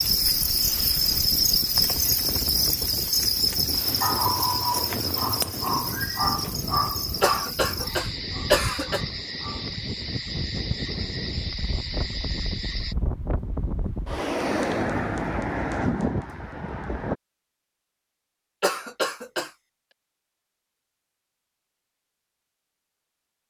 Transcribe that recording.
(no speech)